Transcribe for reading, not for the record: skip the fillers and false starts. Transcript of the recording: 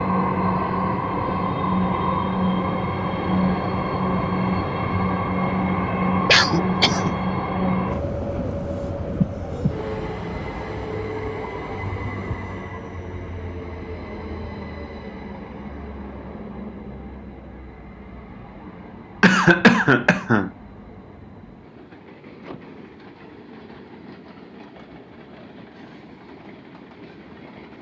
(no speech)